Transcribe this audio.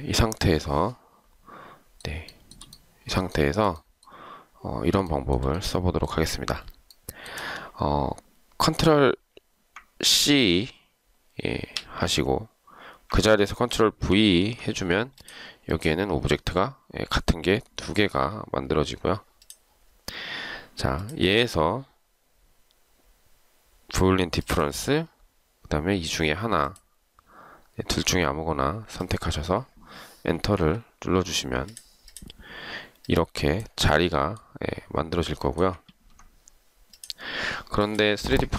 이 상태에서 이런 방법을 써보도록 하겠습니다. 컨트롤 C 하시고 그 자리에서 컨트롤 V 해주면 여기에는 오브젝트가 같은 게 2개가 만들어지고요. 자, 얘에서 부울린 디퍼런스, 그 다음에 이 중에 하나, 둘 중에 아무거나 선택하셔서 엔터를 눌러주시면 이렇게 자리가 만들어질 거고요. 그런데 3D